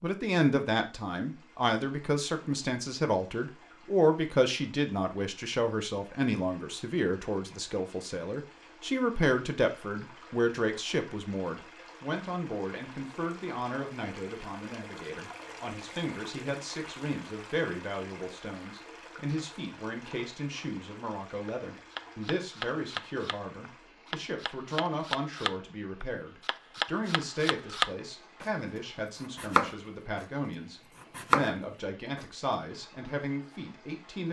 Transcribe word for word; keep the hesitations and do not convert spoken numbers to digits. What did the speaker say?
But at the end of that time, either because circumstances had altered, or because she did not wish to show herself any longer severe towards the skillful sailor, she repaired to Deptford, where Drake's ship was moored, went on board, and conferred the honor of knighthood upon the navigator. On his fingers he had six rings of very valuable stones, and his feet were encased in shoes of Morocco leather. In this very secure harbor, the ships were drawn up on shore to be repaired. During his stay at this place, Cavendish had some skirmishes with the Patagonians, men of gigantic size, and having feet eighteen